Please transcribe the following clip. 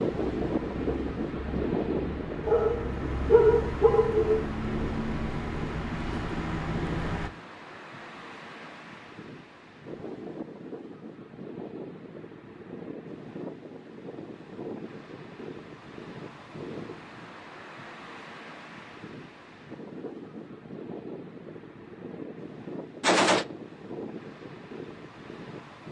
(no speech)